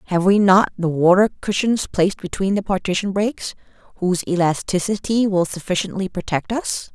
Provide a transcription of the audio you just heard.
Have we not the water cushions placed between the partition breaks, whose elasticity will sufficiently protect us?